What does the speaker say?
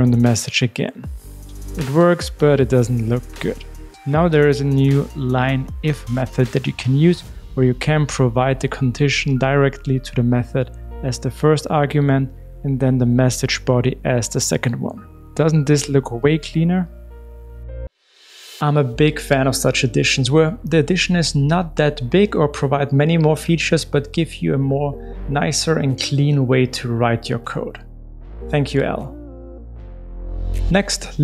run the message again. It works, but it doesn't look good. Now there is a new line if method that you can use, where you can provide the condition directly to the method as the first argument and then the message body as the second one. Doesn't this look way cleaner? I'm a big fan of such additions, where the addition is not that big or provide many more features, but give you a more nicer and clean way to write your code. Thank you, Al. Next,